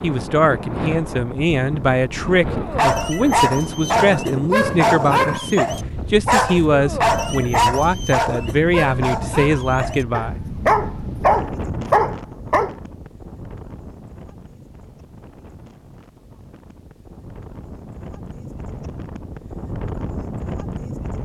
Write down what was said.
He was dark and handsome and, by a trick of coincidence, was dressed in loose knickerbocker suit, just as he was when he had walked up that very avenue to say his last goodbye.